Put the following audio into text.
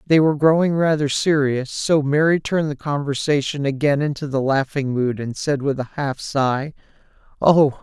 They were growing rather serious, so Mary turned the conversation again into the laughing mood and said with a half sigh, "Oh,